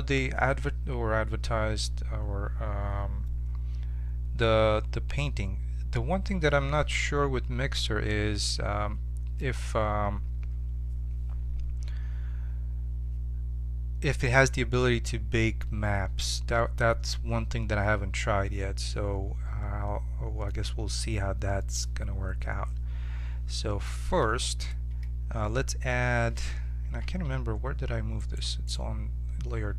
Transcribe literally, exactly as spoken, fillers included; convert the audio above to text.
they advert or advertised or um, the the painting. The one thing that I'm not sure with Mixer is um, if um, if it has the ability to bake maps. That that's one thing that I haven't tried yet. So I'll, oh, I guess we'll see how that's gonna work out. So first, uh, let's add. And I can't remember where did I move this. It's on layer